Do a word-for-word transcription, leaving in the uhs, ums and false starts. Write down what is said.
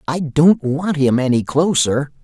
I don't want him any closer.